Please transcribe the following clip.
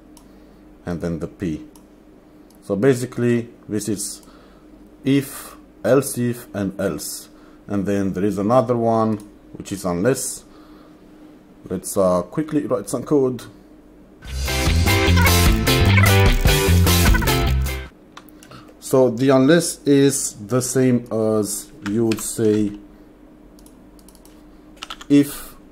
and then the P. So basically this is if, else if, and else. And then there is another one which is unless. Let's quickly write some code. So the unless is the same as you would say if